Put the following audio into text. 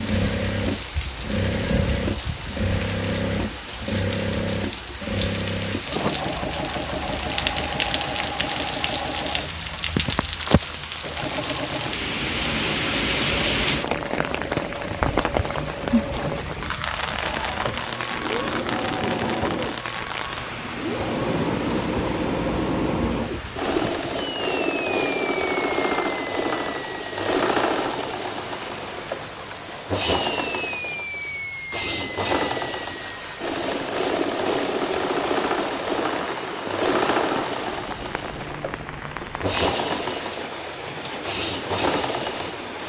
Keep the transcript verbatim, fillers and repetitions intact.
(no speech)